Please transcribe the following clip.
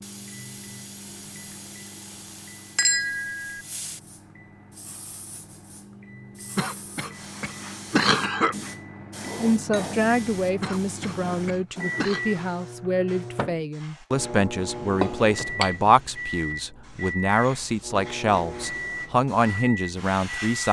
Himself dragged away from Mr. Brownlow to the filthy house where lived Fagin. Benches were replaced by box pews with narrow seats like shelves, hung on hinges around 3 sides.